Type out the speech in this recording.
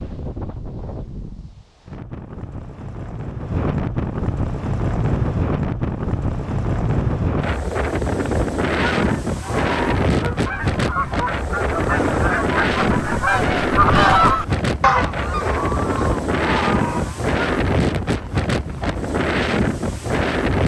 (no speech)